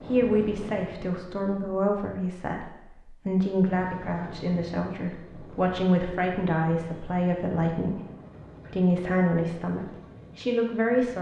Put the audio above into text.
"Here we be safe till storm go over," he said, and Jean gladly crouched in the shelter, watching with frightened eyes the play of the lightning, putting his hand on his stomach. She looked very sorry.